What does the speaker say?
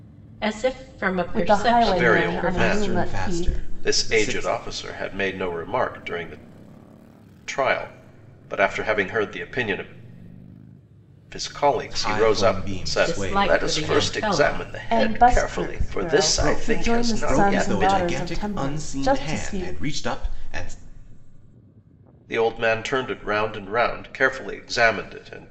As if from a perception. Very old, faster and faster. This aged officer had made no remark during the trial, but after having heard the opinion of his colleagues, he rose up and said, "Let us first examine the head carefully, for this, I think, has not yet been." A gigantic, unseen hand had reached up and... The old man turned it round and round, carefully examined it, and